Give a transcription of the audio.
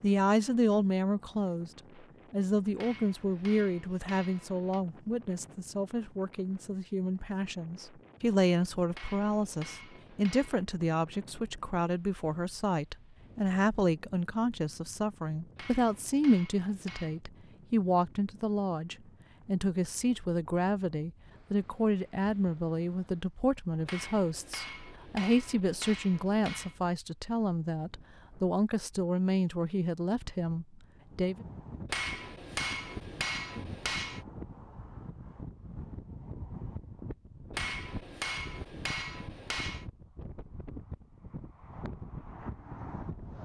The eyes of the old man were closed, as though the organs were wearied with having so long witnessed the selfish workings of the human passions. She lay in a sort of paralysis, indifferent to the objects which crowded before her sight, and happily unconscious of suffering. Without seeming to hesitate, he walked into the lodge, and took his seat with a gravity that accorded admirably with the deportment of his hosts. A hasty but searching glance sufficed to tell him that, though Uncas still remained where he had left him, David...